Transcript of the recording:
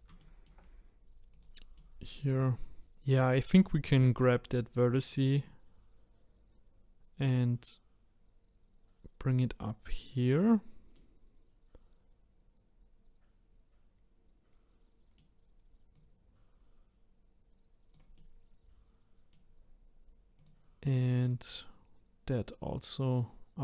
here. Yeah, I think we can grab that vertice and bring it up here. And that also